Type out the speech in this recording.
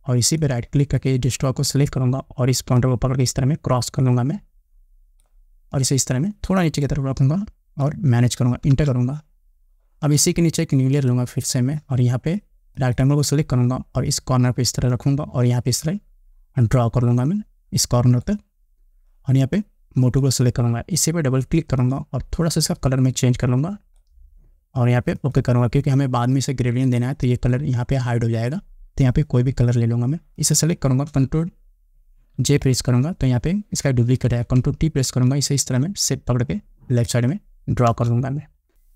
और इसी पे राइट क्लिक करके डिस्ट्रॉय को सिलेक्ट करूँगा और इस पॉइंटर को पकड़ के इस तरह में क्रॉस कर लूँगा मैं, और इसे इस तरह में थोड़ा नीचे की तरफ रखूँगा और मैनेज करूँगा, इंटर करूँगा। अब इसी के नीचे एक न्यू लेयर लूँगा फिर से मैं, और यहाँ पे रेक्टेंगल को सिलेक्ट करूँगा और इस कॉर्नर पे इस तरह रखूँगा और यहाँ पे इस तरह ड्रॉ कर लूँगा मैं इस कॉर्नर तक, और यहाँ पे मोटो को सिलेक्ट करूँगा। इसी पे डबल क्लिक करूँगा और थोड़ा सा इसका कलर में चेंज कर लूँगा और यहाँ पे ओके करूँगा, क्योंकि हमें बाद में इसे ग्रेडियंट देना है तो ये कलर यहाँ पे हाइड हो जाएगा। तो यहाँ पे कोई भी कलर ले लूँगा मैं, इसे सेलेक्ट करूँगा, Ctrl+J प्रेस करूँगा तो यहाँ पे इसका डुप्लीकेट है, Ctrl+T प्रेस करूँगा, इसे इस तरह में सेट पकड़ के लेफ्ट साइड में ड्रॉ कर लूँगा मैं।